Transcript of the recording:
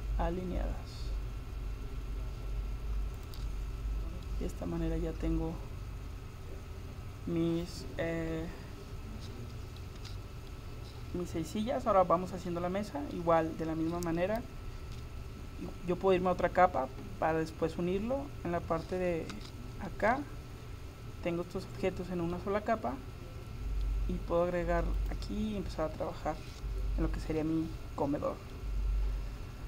alineadas. De esta manera ya tengo mis 6 sillas. Ahora vamos haciendo la mesa igual de la misma manera. Yo puedo irme a otra capa para después unirlo. En la parte de acá tengo estos objetos en una sola capa y puedo agregar aquí y empezar a trabajar en lo que sería mi comedor.